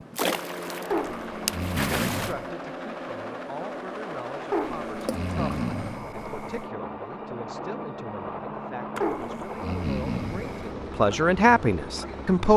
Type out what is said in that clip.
Instructed to keep from her all further knowledge of poverty and suffering, and particularly to instill into her mind the fact that there was really in the world a great deal of pleasure and happiness, composed